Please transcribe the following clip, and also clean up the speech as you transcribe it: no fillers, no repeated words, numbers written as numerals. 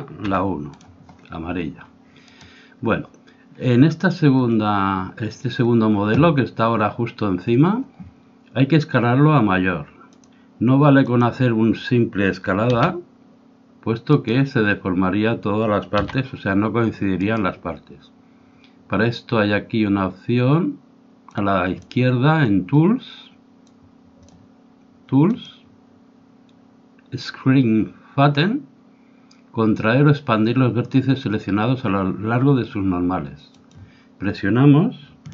la 1, la amarilla. Bueno, en este segundo modelo que está ahora justo encima, hay que escalarlo a mayor. No vale con hacer un simple escalada, puesto que se deformaría todas las partes, o sea, no coincidirían las partes. Para esto hay aquí una opción a la izquierda en Tools, Screen Fatten, contraer o expandir los vértices seleccionados a lo largo de sus normales. Presionamos